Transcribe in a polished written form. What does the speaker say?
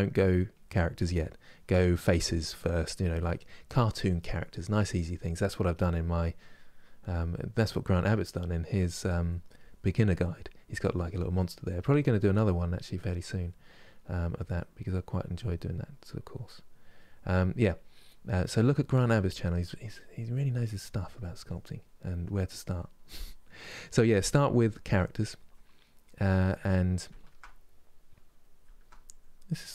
Don't go characters yet. Go faces first, you know, like cartoon characters, nice easy things. That's what I've done in my, that's what Grant Abbott's done in his beginner guide. He's got like a little monster there. Probably going to do another one actually fairly soon of that, because I quite enjoy doing that sort of course. Yeah, so look at Grant Abbott's channel. He really knows his stuff about sculpting and where to start. So yeah, start with characters, and this is